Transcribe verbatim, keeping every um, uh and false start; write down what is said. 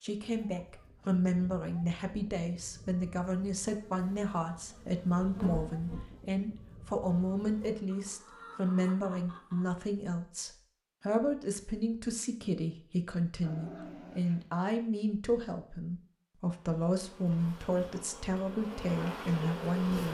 She came back, remembering the happy days when the governess had won their hearts at Mount Morven, and, for a moment at least, remembering nothing else. Herbert is pinning to see Kitty, he continued, and I mean to help him. Of the lost woman told its terrible tale in her one year.